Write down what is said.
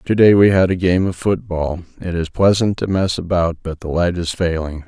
Today we had a game of football. It is pleasant to mess about, but the light is failing.